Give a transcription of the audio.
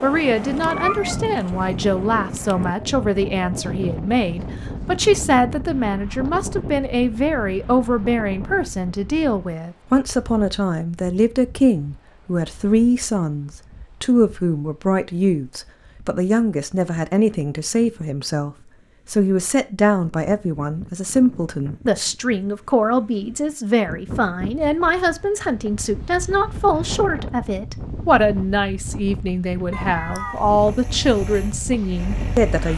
Maria did not understand why Joe laughed so much over the answer he had made, but she said that the manager must have been a very overbearing person to deal with. Once upon a time there lived a king who had 3 sons, 2 of whom were bright youths, but the youngest never had anything to say for himself, so he was set down by everyone as a simpleton. The string of coral beads is very fine, and my husband's hunting suit does not fall short of it. What a nice evening they would have, all the children singing. Said that a